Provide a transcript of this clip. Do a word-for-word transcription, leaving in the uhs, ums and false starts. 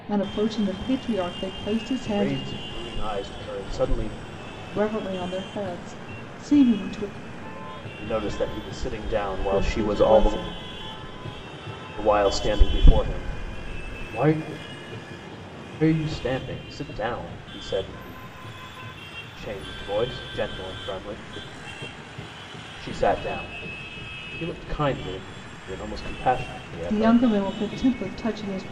and approaching the patriarch, they placed his head, raised his glowing eyes to her, and suddenly, reverently on their heads, seeming to notice that he was sitting down while she was all the while standing before him. Why are you, why are you standing? Sit down, he said in a changed voice, gentle and friendly. She sat down. He looked kindly and almost compassionately at her. The young woman was intently touching his